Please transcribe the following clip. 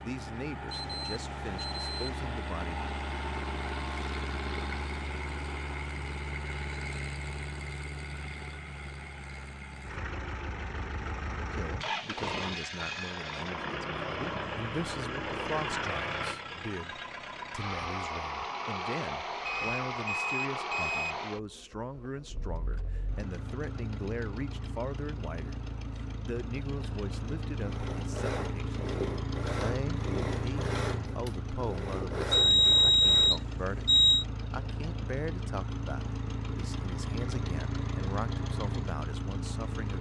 These neighbors had just finished disposing the body. Because one does not know the language of its melody. And this is what the Frost Giants did to Nanny's ring. And then, while the mysterious talking rose stronger and stronger, and the threatening glare reached farther and wider, the Negro's voice lifted up in supplication. Oh, the poor motherless thing. I can't talk about it. I can't bear to talk about it. He set his hands again and rocked himself about as one suffering